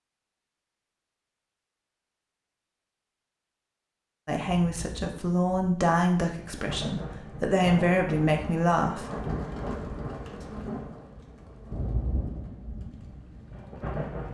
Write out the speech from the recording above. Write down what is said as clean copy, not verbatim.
They hang with such a forlorn, dying duck expression that they invariably make me laugh.